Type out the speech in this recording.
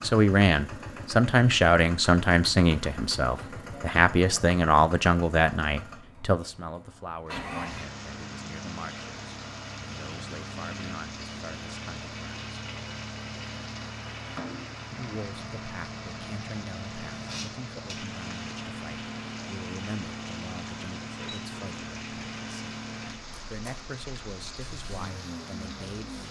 So he ran, sometimes shouting, sometimes singing to himself, the happiest thing in all the jungle that night, till the smell of the flowers warned him that he was near the marshes, and those lay far beyond his farthest hunting grounds. The wolves of the pack were cantering down the path, looking for open ground on which to fight. They will remember the law of the jungle for its fighting. Their neck bristles were as stiff as wire, and they bayed